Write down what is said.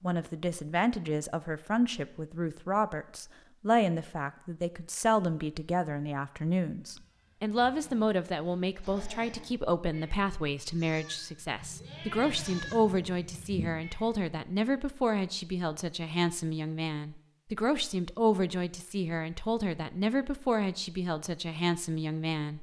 One of the disadvantages of her friendship with Ruth Roberts lay in the fact that they could seldom be together in the afternoons. And love is the motive that will make both try to keep open the pathways to marriage success. Desgroches seemed overjoyed to see her and told her that never before had she beheld such a handsome young man. Desgroches seemed overjoyed to see her and told her that never before had she beheld such a handsome young man.